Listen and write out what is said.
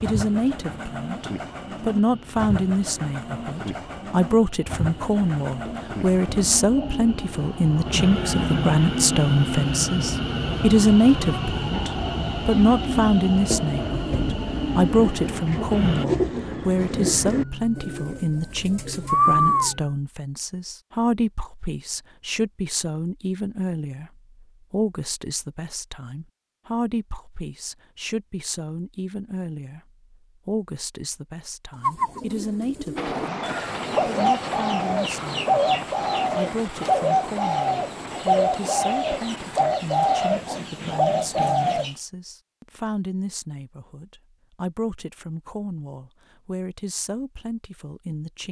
It is a native plant, but not found in this neighbourhood. I brought it from Cornwall, where it is so plentiful in the chinks of the granite stone fences. It is a native plant, but not found in this neighbourhood. I brought it from Cornwall, where it is so plentiful in the chinks of the granite stone fences. Hardy poppies should be sown even earlier. August is the best time. Hardy poppies should be sown even earlier. August is the best time. It is a native plant, but not found in this neighbourhood. I brought it from Cornwall, where it is so plentiful in the chinks of the granite stone fences. Found in this neighbourhood. I brought it from Cornwall, where it is so plentiful in the chinks